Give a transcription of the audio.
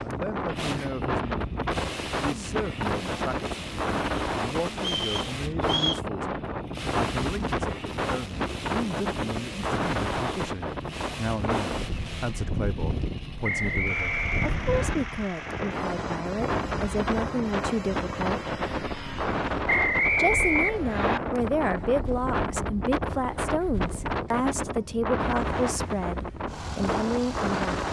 Then let me know if his name. He's certainly an attractive and what he does may be useful to me. I can link us up with the owner, and determine that you can fishing. Now and then, answered Claiborne, pointing at the river. Of course we could, replied Violet, as if nothing were too difficult. Jess and I know where there are big logs and big flat stones. Last the tablecloth was spread, and Henry and